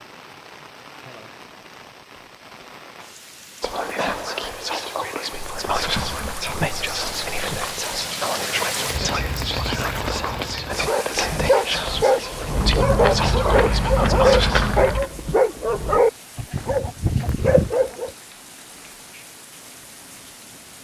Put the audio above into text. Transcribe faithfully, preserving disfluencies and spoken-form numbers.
(no speech)